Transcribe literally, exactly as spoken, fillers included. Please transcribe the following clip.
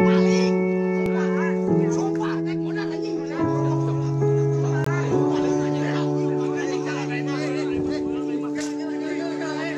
(no speech)